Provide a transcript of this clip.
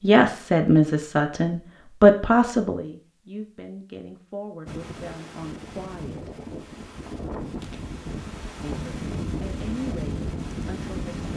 "Yes," said Mrs. Sutton, "but possibly you've been getting forward with them on the quiet, at any rate, until this